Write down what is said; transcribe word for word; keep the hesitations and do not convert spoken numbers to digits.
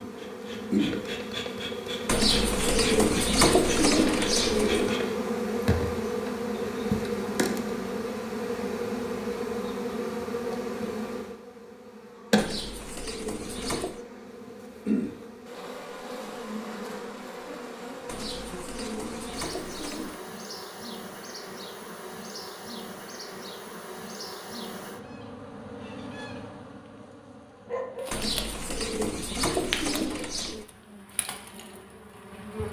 (no speech)